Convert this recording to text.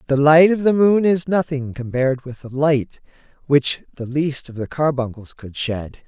The light of the moon is nothing compared with the light which the least of the carbuncles could shed.